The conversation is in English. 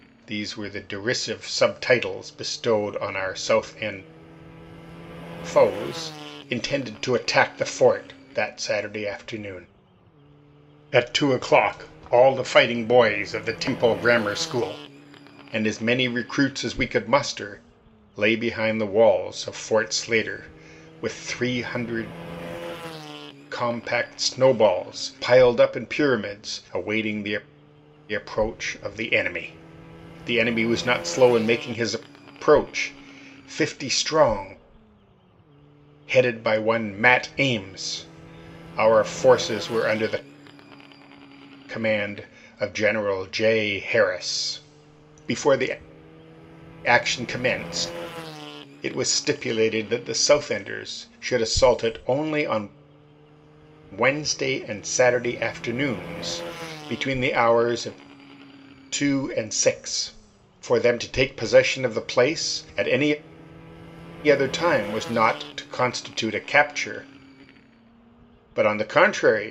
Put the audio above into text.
These were the derisive subtitles bestowed on our Southend foes intended to attack the fort that Saturday afternoon. At 2 o'clock all the fighting boys of the Temple Grammar School, and as many recruits as we could muster, lay behind the walls of Fort Slatter, with 300 compact snowballs piled up in pyramids, awaiting the approach of the enemy. The enemy was not slow in making his approach. 50 strong, headed by one Matt Ames. Our forces were under the command of General J. Harris. Before the action commenced, it was stipulated that the Southenders should assault it only on Wednesday and Saturday afternoons between the hours of 2 and 6. For them to take possession of the place at any other time was not to constitute a capture, but on the contrary,